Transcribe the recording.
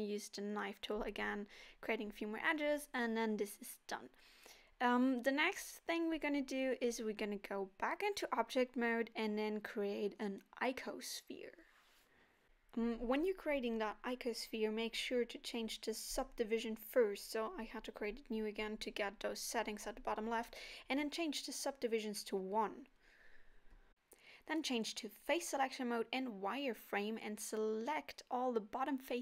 Use the knife tool again, creating a few more edges, and then this is done. The next thing we're going to do is we're going to go back into object mode and then create an icosphere. When you're creating that icosphere, make sure to change the subdivision first. So I had to create it new again to get those settings at the bottom left, and then change the subdivisions to 1. Then change to face selection mode and wireframe and select all the bottom faces